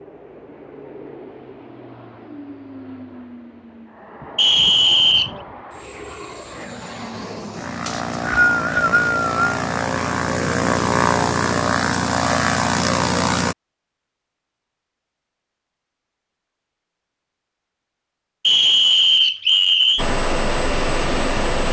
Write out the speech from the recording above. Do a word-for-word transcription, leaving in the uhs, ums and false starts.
(no speech)